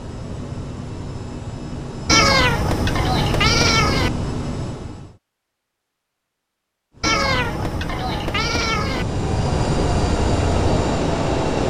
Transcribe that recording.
(no speech)